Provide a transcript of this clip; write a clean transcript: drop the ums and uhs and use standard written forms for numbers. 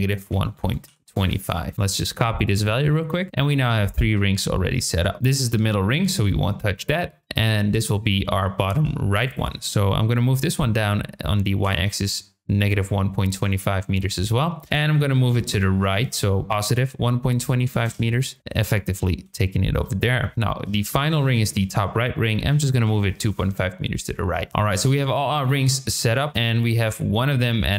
-1.25. Let's just copy this value real quick. And we now have 3 rings already set up. This is the middle ring, so we won't touch that. And this will be our bottom right one. So I'm going to move this one down on the y-axis -1.25 meters as well. And I'm going to move it to the right, so positive 1.25 meters, effectively taking it over there. Now, the final ring is the top right ring. I'm just going to move it 2.5 meters to the right. All right, so we have all our rings set up and we have one of them at